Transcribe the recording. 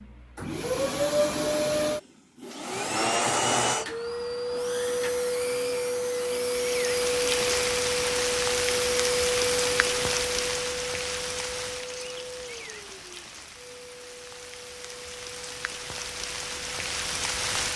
(no speech)